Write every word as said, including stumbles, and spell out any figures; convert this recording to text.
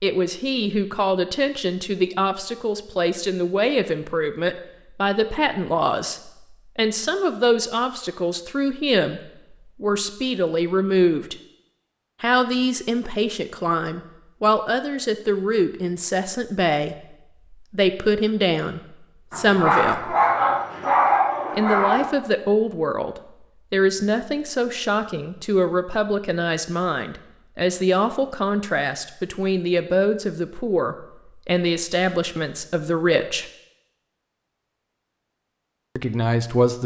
It was he who called attention to the obstacles placed in the way of improvement by the patent laws, and some of those obstacles, through him, were speedily removed. How these impatient climb, while others at the root incessant bay. They put him down. Somerville. In the life of the Old World, there is nothing so shocking to a republicanized mind as the awful contrast between the abodes of the poor and the establishments of the rich. Recognized was the